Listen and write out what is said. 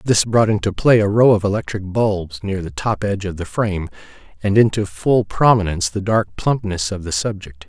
This brought into play a row of electric bulbs near the top edge of the frame, and into full prominence the dark plumpness of the subject.